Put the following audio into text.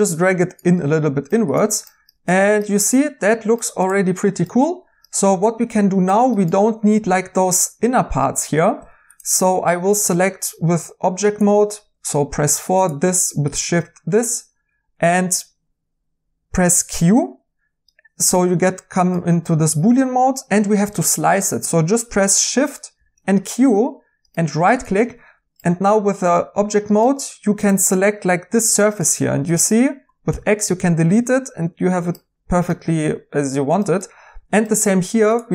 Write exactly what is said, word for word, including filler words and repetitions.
Just drag it in a little bit inwards, and you see that looks already pretty cool. So what we can do now, we don't need like those inner parts here. So I will select with object mode, so press four, this with shift this, and press Q. So you get come into this Boolean mode, and we have to slice it. So just press shift and Q and right click. And now with the object mode, you can select like this surface here. And you see with X, you can delete it and you have it perfectly as you want it. And the same here.